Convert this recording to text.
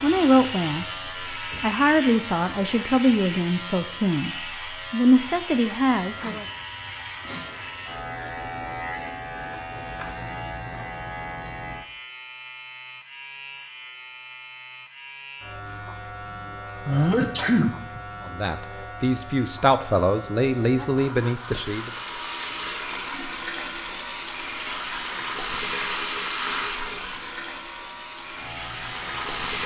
When I wrote last, I hardly thought I should trouble you again so soon. The necessity has, however... On that, these few stout fellows lay lazily beneath the shade.